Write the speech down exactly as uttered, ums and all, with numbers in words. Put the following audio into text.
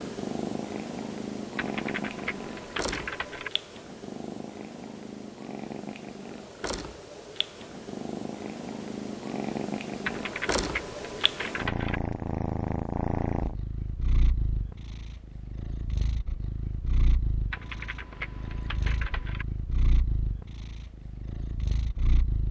(no speech)